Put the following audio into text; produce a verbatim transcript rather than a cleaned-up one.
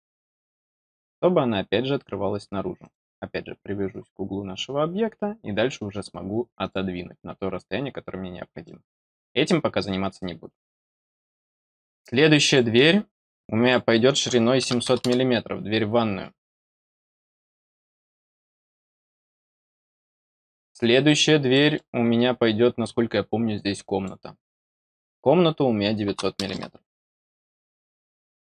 чтобы она опять же открывалась наружу. Опять же привяжусь к углу нашего объекта и дальше уже смогу отодвинуть на то расстояние, которое мне необходимо. Этим пока заниматься не буду. Следующая дверь у меня пойдет шириной семьсот миллиметров, дверь в ванную. Следующая дверь у меня пойдет, насколько я помню, здесь комната. Комната у меня девятьсот миллиметров.